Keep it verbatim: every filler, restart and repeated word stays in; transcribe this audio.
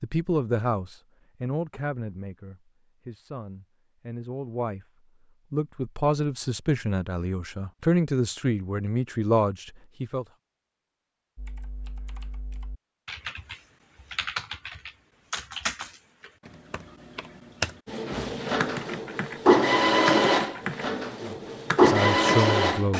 The people of the house, an old cabinet maker, his son, and his old wife, looked with positive suspicion at Alyosha. Turning to the street where Dmitri lodged, he felt his eyes shone with glow.